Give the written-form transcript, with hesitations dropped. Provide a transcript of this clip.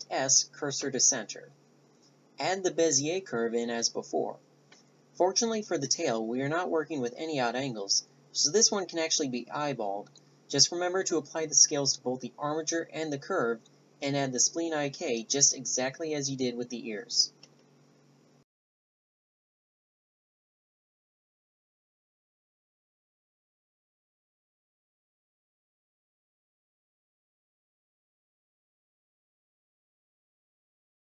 S cursor to center. Add the Bezier curve in as before. Fortunately for the tail, we are not working with any odd angles, so this one can actually be eyeballed. Just remember to apply the scales to both the armature and the curve, and add the spleen IK just exactly as you did with the ears.